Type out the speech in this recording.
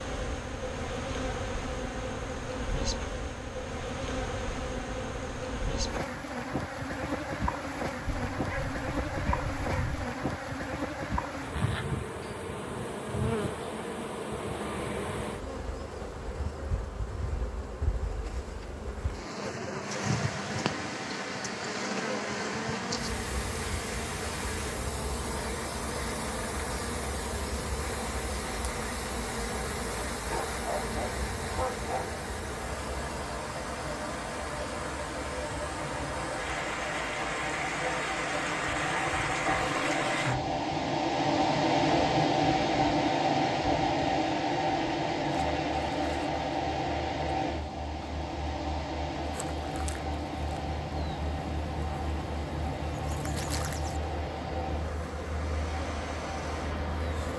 (no speech)